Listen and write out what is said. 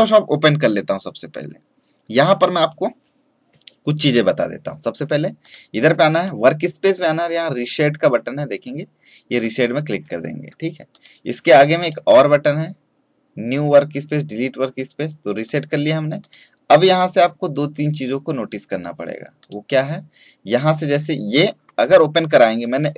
Photoshop open कर लेता हूं। सबसे पहले यहां पर मैं आपको कुछ चीजें बता देता हूं। सबसे पहले इधर पे आना है, वर्क स्पेस पे आना है, यहाँ रीसेट का बटन है, देखेंगे ये रीसेट में क्लिक कर देंगे। ठीक है, इसके आगे में एक और बटन है, new work space, delete work space, तो रीसेट कर लिया हमने। अब यहाँ से आपको 2-3 चीजों को नोटिस करना पड़ेगा। वो क्या है, यहाँ से जैसे ये अगर ओपन कराएंगे, मैंने